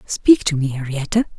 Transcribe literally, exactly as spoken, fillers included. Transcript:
Speak to me, Henrietta.